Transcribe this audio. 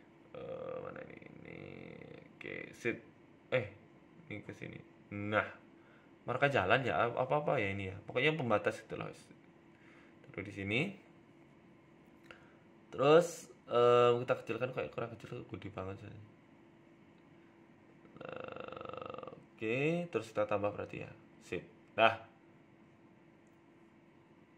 Mana ini? Oke, sit. Ini ke sini. Nah, marka jalan ya, apa-apa ya ini ya. Pokoknya pembatas itulah. Taruh di sini. Terus kita kecilkan, kayak kurang kecil, gede banget sih. Nah, oke, terus kita tambah berarti ya. Sip. Nah.